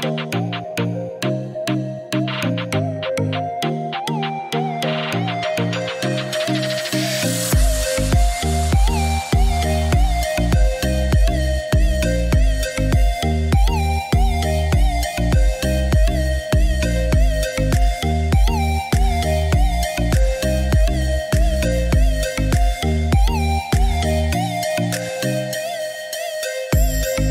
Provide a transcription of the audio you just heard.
(no speech)